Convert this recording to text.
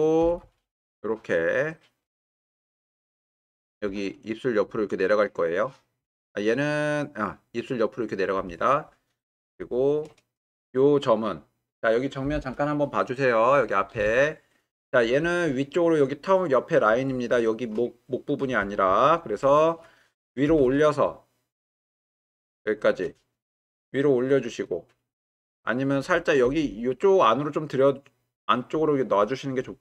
이렇게 여기 입술 옆으로 이렇게 내려갈 거예요. 얘는 입술 옆으로 이렇게 내려갑니다. 그리고 요 점은 자 여기 정면 잠깐 한번 봐주세요. 여기 앞에 자 얘는 위쪽으로 여기 턱 옆에 라인입니다. 여기 목 부분이 아니라 그래서 위로 올려서 여기까지 위로 올려주시고 아니면 살짝 여기 이쪽 안으로 좀 안쪽으로 놔주시는 게